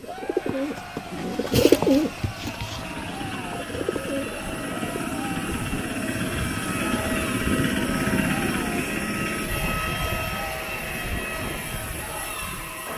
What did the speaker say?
(no speech)